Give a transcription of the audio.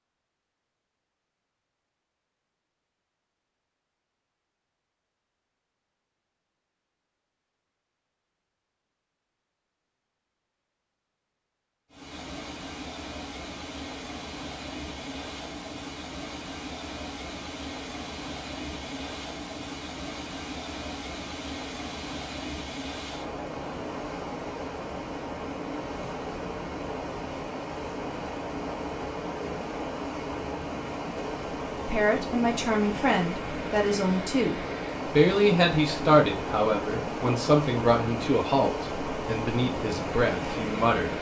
Parrot and my charming friend, that is only two." Barely had he started, however, when something brought him to a halt, and beneath his breath he muttered.